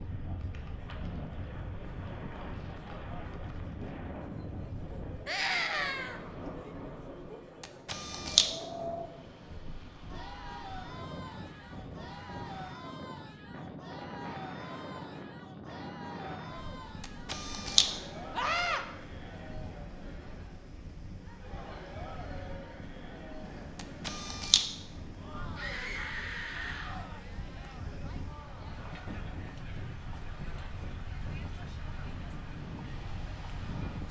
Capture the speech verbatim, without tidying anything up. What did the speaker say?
(no speech)